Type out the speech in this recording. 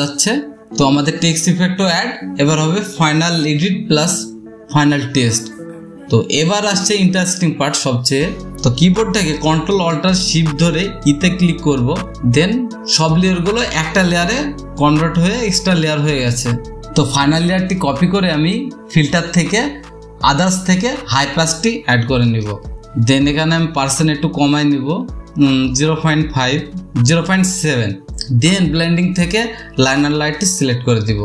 যাচ্ছে। তো আমাদের টেক্সট ইফেক্টও অ্যাড, এবার হবে final edit plus final text. তো এবার আসছে ইন্টারেস্টিং পার্ট সবচেয়ে। তো কিবোর্ডটাকে কন্ট্রোল অল্টার শিফট ধরে ইতে ক্লিক করব, দেন সব লেয়ারগুলো একটা লেয়ারে কনভার্ট হয়ে এক্সট্রা লেয়ার হয়ে গেছে। তো ফাইনাল লেয়ারটি কপি করে আমি ফিল্টার থেকে আদার্স থেকে হাই পাসটি অ্যাড করে নিব। দেন এখানে আমি পার্সেন্ট একটু কমাই নিব 0.5 0.7। দেন ব্লেন্ডিং থেকে লাইনার লাইটটি সিলেক্ট করে দিব।